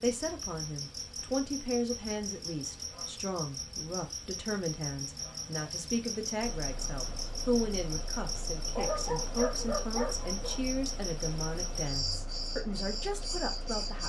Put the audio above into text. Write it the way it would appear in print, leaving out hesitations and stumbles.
They set upon him, 20 pairs of hands at least, strong, rough, determined hands, not to speak of the tagrag's help, who went in with cuffs and kicks and pokes and taunts and cheers and a demonic dance. Curtains are just put up throughout the house.